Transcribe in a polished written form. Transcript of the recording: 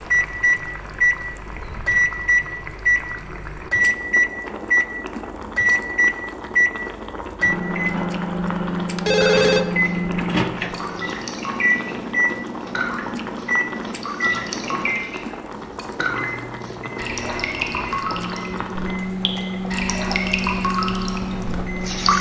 (no speech)